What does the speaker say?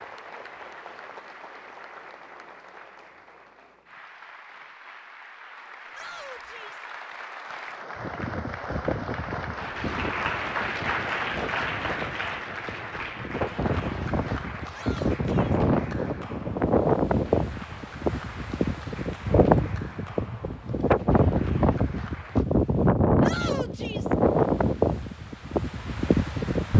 (no speech)